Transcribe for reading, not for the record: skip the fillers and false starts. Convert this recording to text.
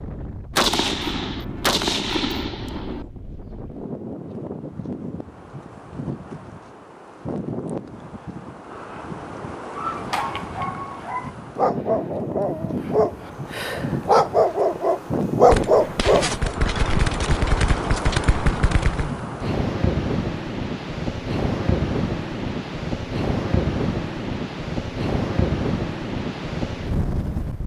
(no speech)